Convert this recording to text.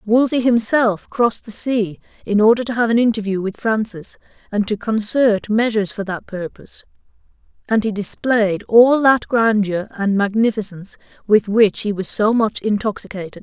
Wolsey himself crossed the sea in order to have an interview with Francis and to concert measures for that purpose, and he displayed all that grandeur and magnificence with which he was so much intoxicated.